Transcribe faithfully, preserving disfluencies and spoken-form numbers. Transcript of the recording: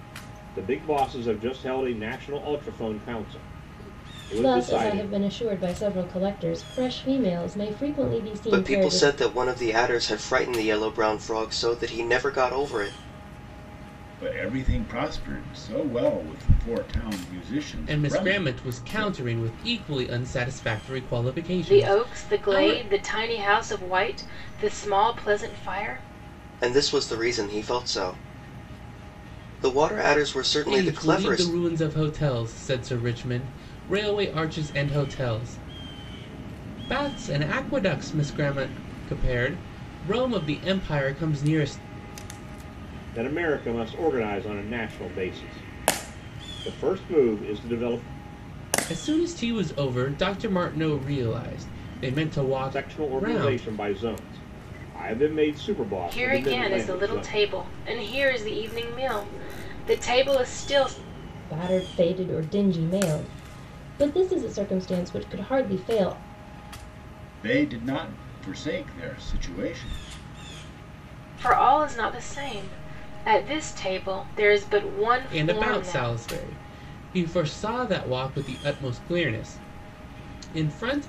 The big bosses have just held a National Ultraphone Council. Thus, as I have been assured by several collectors, fresh females may frequently be seen. But people said that one of the adders had frightened the yellow-brown frog so that he never got over it. But everything prospered so well with the four-town musicians. And Miss Grammont was countering with equally unsatisfactory qualifications. The oaks, the glade, the tiny house of white, the small pleasant fire. And this was the reason he felt so. The water adders were certainly the cleverest. The ruins of hotels, said Sir Richmond. Railway arches and hotels. Baths and aqueducts, Miss Grammont compared. Rome of the Empire comes nearest. That America must organize on a national basis. The first move is to develop... As soon as tea was over, Doctor Martineau realized they meant to walk sectional organization by zones. I have been made super boss. Here again is the little zone. Table, and here is the evening meal. The table is still... battered, faded, or dingy mailed. But this is a circumstance which could hardly fail. They did not forsake their situation. For all is not the same. At this table, there is but one form. And about now. Salisbury, he foresaw that walk with the utmost clearness. In front